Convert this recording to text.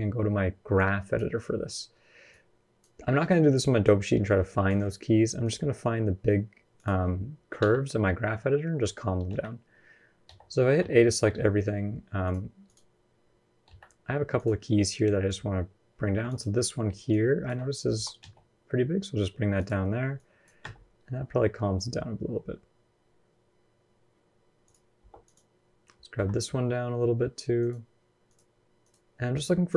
and go to my graph editor for this. I'm not going to do this on my dope sheet and try to find those keys. I'm just going to find the big curves in my graph editor and just calm them down. So if I hit A to select everything, I have a couple of keys here that I just want to bring down. So this one here I notice is pretty big, so we'll just bring that down there. And that probably calms it down a little bit. Let's grab this one down a little bit too. And I'm just looking for